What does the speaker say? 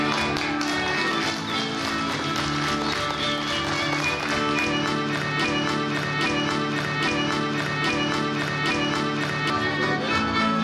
(no speech)